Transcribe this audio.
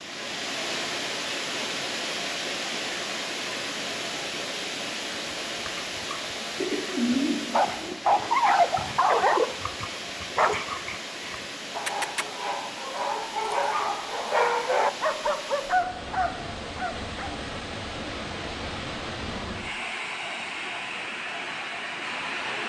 (no speech)